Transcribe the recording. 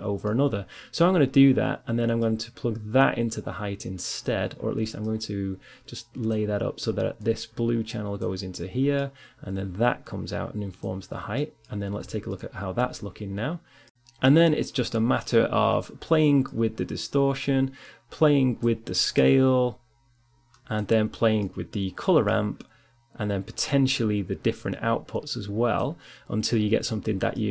over another. So I'm going to do that, and then I'm going to plug that into the height instead, or at least I'm going to just lay that up so that this blue channel goes into here, and then that comes out and informs the height. And then let's take a look at how that's looking now. And then it's just a matter of playing with the distortion, playing with the scale, and then playing with the color ramp, and then potentially the different outputs as well, until you get something that you